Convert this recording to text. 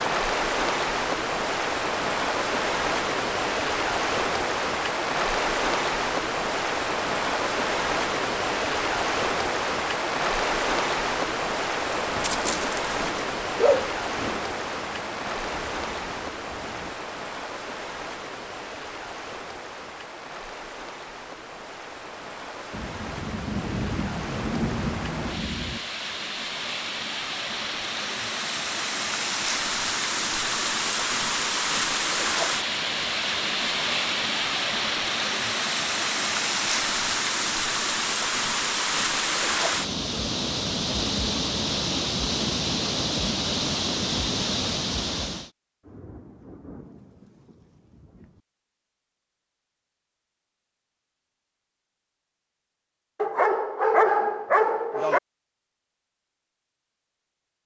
(no speech)